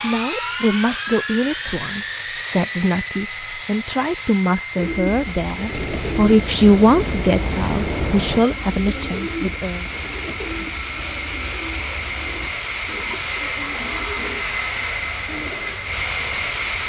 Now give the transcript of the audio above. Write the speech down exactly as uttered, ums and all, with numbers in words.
Now we must go in at once, said Snati, and try to master her there, for if she once gets out, we shall have no chance with her.